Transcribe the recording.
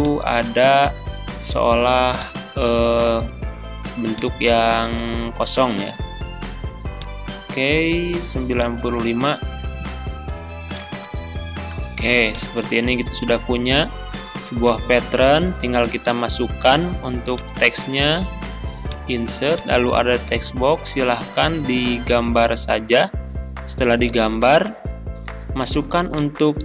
ada seolah bentuk yang kosong ya. Oke, 95. Oke, seperti ini kita sudah punya sebuah pattern, tinggal kita masukkan untuk teksnya, insert, lalu ada text box, silahkan digambar saja. Setelah digambar, masukkan untuk